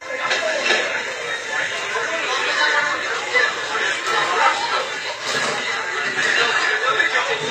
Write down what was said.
(no speech)